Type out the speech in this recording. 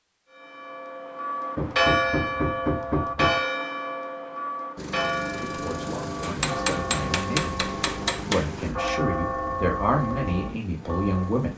Reports log warnings that I can assure you there are many amiable young women